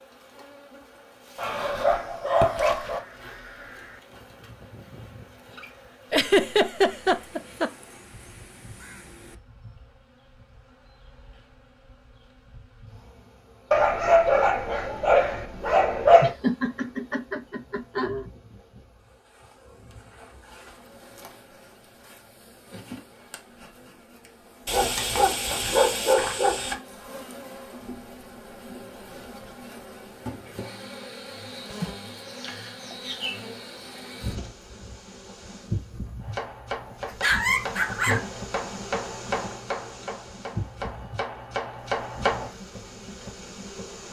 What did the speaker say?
(no speech)